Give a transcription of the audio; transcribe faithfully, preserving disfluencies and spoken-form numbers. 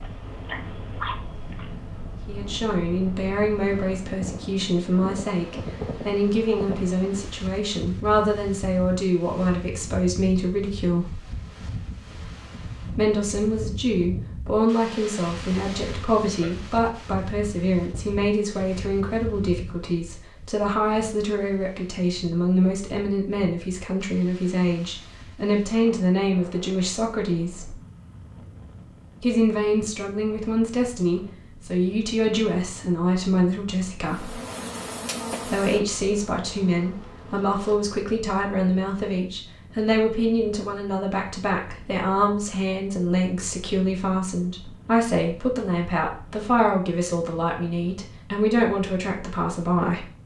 He had shown in bearing Mowbray's persecution for my sake, and in giving up his own situation, rather than say or do what might have exposed me to ridicule. Mendelssohn was a Jew, born like himself in abject poverty, but by perseverance he made his way through incredible difficulties to the highest literary reputation among the most eminent men of his country and of his age, and obtained the name of the Jewish Socrates. 'Tis in vain struggling with one's destiny, so you to your Jewess, and I to my little Jessica. They were each seized by two men. A muffler was quickly tied round the mouth of each, and they were pinioned to one another back to back, their arms, hands, and legs securely fastened. I say, put the lamp out. The fire will give us all the light we need, and we don't want to attract the passer-by.